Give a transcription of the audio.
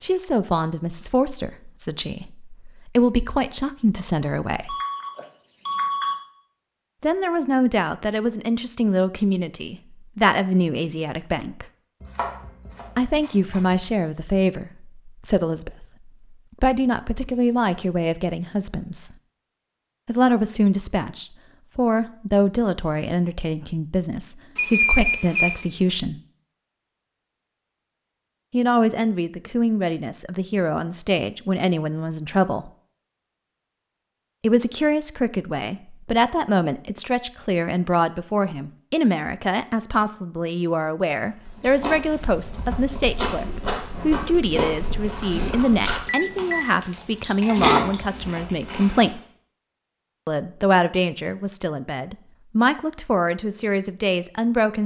"She is so fond of Mrs. Forster," said she. "It will be quite shocking to send her away." Then there was no doubt that it was an interesting little community, that of the New Asiatic Bank. "I thank you for my share of the favour," said Elizabeth, "but I do not particularly like your way of getting husbands." His letter was soon dispatched, for, though dilatory in undertaking business, he was quick in its execution. He had always envied the cooing readiness of the hero on the stage when anyone was in trouble. It was a curious, crooked way, but at that moment it stretched clear and broad before him. In America, as possibly you are aware, there is a regular post of the stage clerk, whose duty it is to receive in the neck anything that happens to be coming along when customers make complaint. Though out of danger, was still in bed. Mike looked forward to a series of days unbroken